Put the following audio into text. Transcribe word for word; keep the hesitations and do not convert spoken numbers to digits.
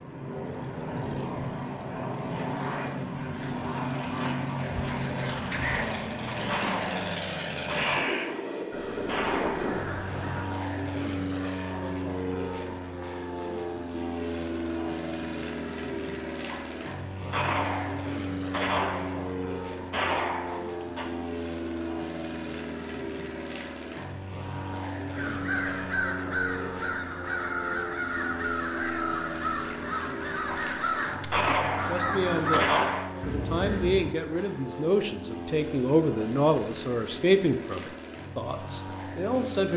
Trust me on this. For the time being, get rid of these notions of taking over the Nautilus or escaping from it. Thoughts. They all center